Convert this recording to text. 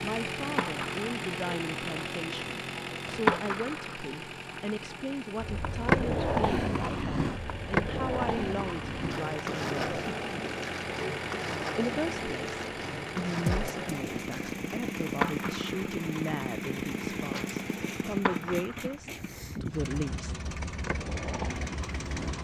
My father owned the diamond plantation, so I went to him and explained what a tired feeling I had and how I longed to rise again. In the first place, you must admit that everybody is shooting mad in these parts, from the greatest to the least.